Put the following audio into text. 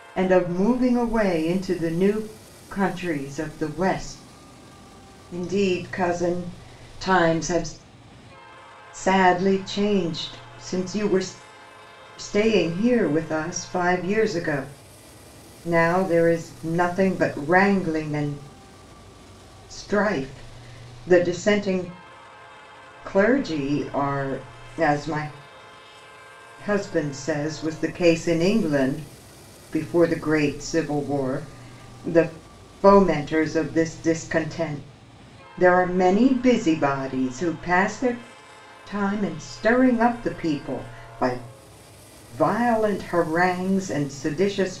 and of moving away into the new countries of the West. Indeed, cousin, times have sadly changed since you were staying here with us 5 years ago. Now there is nothing but wrangling and strife. The dissenting clergy are, as my husband says was the case in England before the Great Civil War, the fomenters of this discontent. There are many busybodies who pass their time in stirring up the people by violent harangues and seditious